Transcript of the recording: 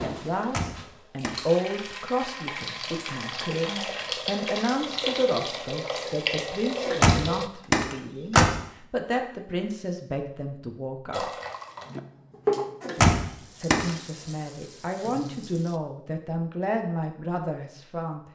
At last an old cross-looking footman came and announced to the Rostóvs that the prince would not be leaving, but that the princess begged them to walk up. Said Princess Mary, "I want you to know that I'm glad my brother has found